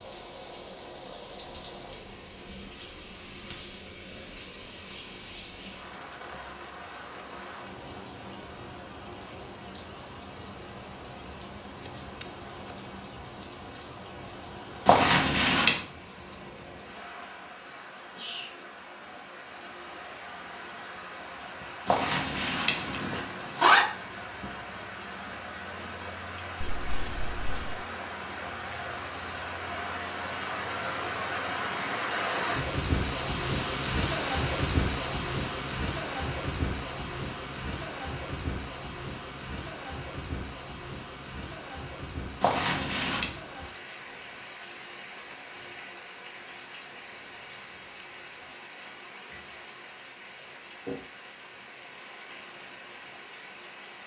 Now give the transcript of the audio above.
(no speech)